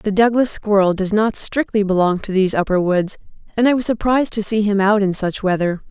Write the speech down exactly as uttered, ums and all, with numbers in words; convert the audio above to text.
The Douglas squirrel does not strictly belong to these upper woods, and I was surprised to see him out in such weather.